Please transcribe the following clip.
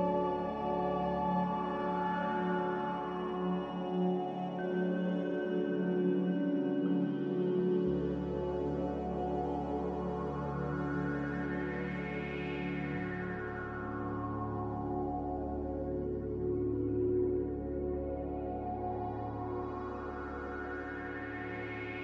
(no speech)